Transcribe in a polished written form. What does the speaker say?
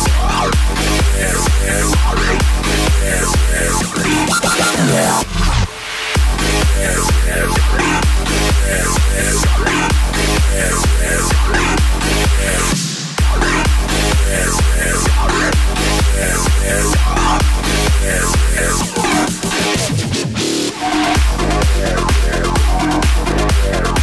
(no speech)